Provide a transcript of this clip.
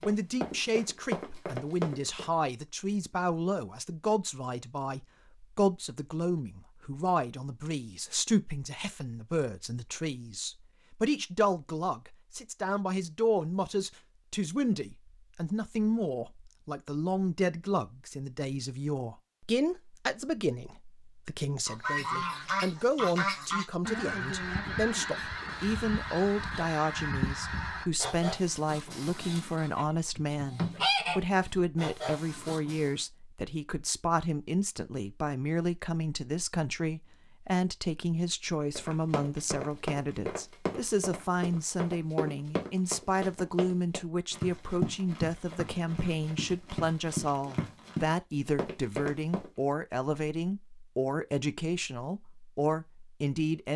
When the deep shades creep and the wind is high, the trees bow low as the gods ride by, gods of the gloaming who ride on the breeze, stooping to heaven the birds and the trees. But each dull glug sits down by his door and mutters, "'Tis windy," and nothing more, like the long dead glugs in the days of yore. "Begin at the beginning," the king said gravely, "and go on till you come to the end, then stop." Even old Diogenes, who spent his life looking for an honest man, would have to admit every 4 years that he could spot him instantly by merely coming to this country and taking his choice from among the several candidates. This is a fine Sunday morning, in spite of the gloom into which the approaching death of the campaign should plunge us all. That either diverting or elevating or educational or indeed